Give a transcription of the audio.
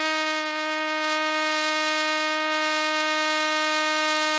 (no speech)